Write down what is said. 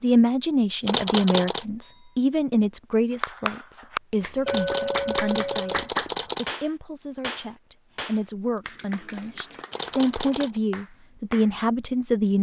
The imagination of the Americans, even in its greatest flights, is circumspect and undecided. Its impulses are checked, and its works unfinished. Same point of view that the inhabitants of the